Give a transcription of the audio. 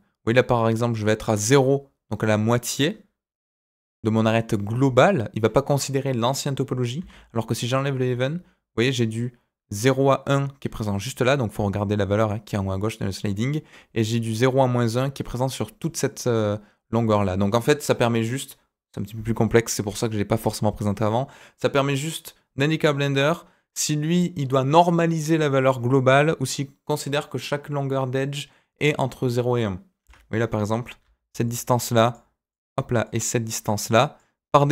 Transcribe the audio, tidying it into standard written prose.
voyez là par exemple, je vais être à 0, donc à la moitié de mon arête globale. Il ne va pas considérer l'ancienne topologie, alors que si j'enlève le even, vous voyez, j'ai du 0 à 1 qui est présent juste là, donc il faut regarder la valeur qui est en haut à gauche dans le sliding, et j'ai du 0 à moins 1 qui est présent sur toute cette longueur là. Donc en fait, ça permet juste, c'est un petit peu plus complexe, c'est pour ça que je ne l'ai pas forcément présenté avant, ça permet juste d'indiquer à Blender si lui, il doit normaliser la valeur globale ou s'il considère que chaque longueur d'edge est entre 0 et 1. Vous voyez là par exemple, cette distance là, hop là, et cette distance là,